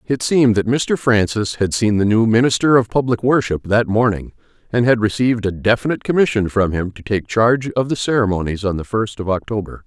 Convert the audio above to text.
It seemed that Mr. Francis had seen the new minister of public worship that morning, and had received a definite commission from him to take charge of the ceremonies on the 1st of October.